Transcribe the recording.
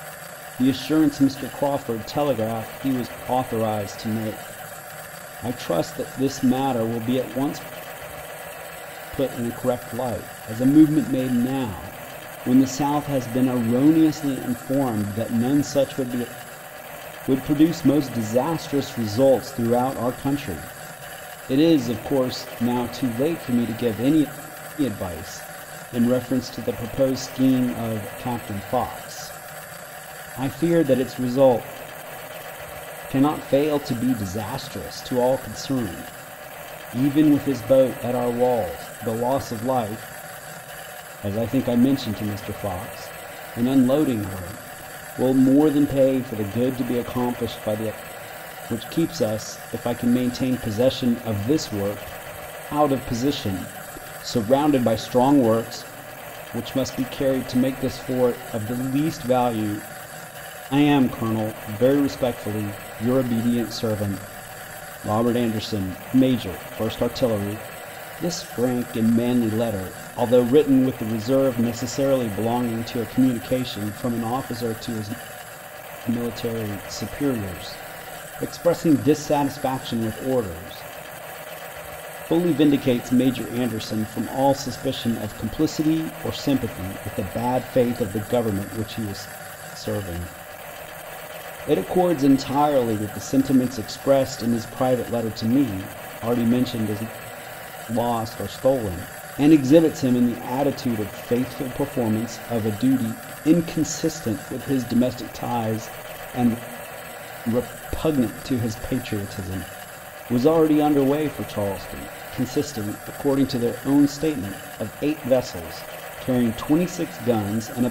the assurance Mr. Crawford telegraphed he was authorized to make. I trust that this matter will be at once put in a correct light, as a movement made now, when the South has been erroneously informed that none such would produce most disastrous results throughout our country. It is, of course, now too late for me to give any advice in reference to the proposed scheme of Captain Fox. I fear that its result cannot fail to be disastrous to all concerned. Even with his boat at our walls, the loss of life, as I think I mentioned to Mr. Fox, in unloading her, will more than pay for the good to be accomplished by which keeps us, if I can maintain possession of this work, out of position, surrounded by strong works, which must be carried to make this fort of the least value. I am, Colonel, very respectfully, your obedient servant, Robert Anderson, Major, 1st Artillery. This frank and manly letter, although written with the reserve necessarily belonging to a communication from an officer to his military superiors, expressing dissatisfaction with orders, fully vindicates Major Anderson from all suspicion of complicity or sympathy with the bad faith of the government which he was serving. It accords entirely with the sentiments expressed in his private letter to me, already mentioned as lost or stolen, and exhibits him in the attitude of faithful performance of a duty inconsistent with his domestic ties and repugnant to his patriotism, was already underway for Charleston, consisting, according to their own statement, of 8 vessels, carrying 26 guns and